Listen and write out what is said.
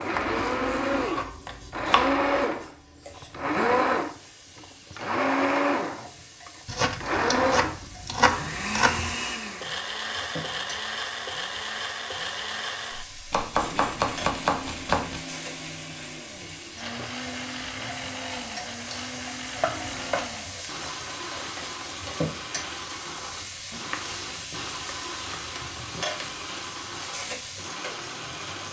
(no speech)